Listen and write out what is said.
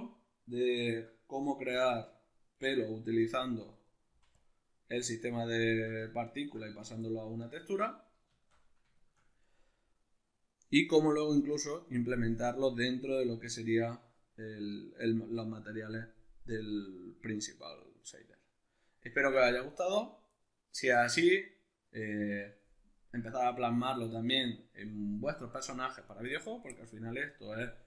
de cómo crear pelo utilizando el sistema de partícula y pasándolo a una textura, y cómo luego incluso implementarlo dentro de lo que sería los materiales del Principal Shader. Espero que os haya gustado. Si es así, empezad a plasmarlo también en vuestros personajes para videojuegos, porque al final esto es